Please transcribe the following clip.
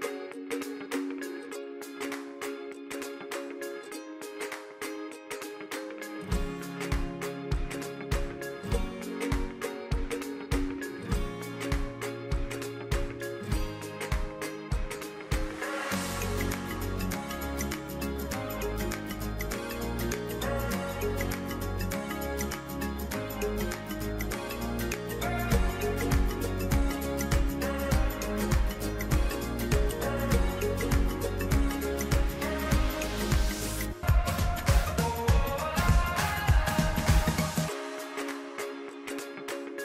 (no speech)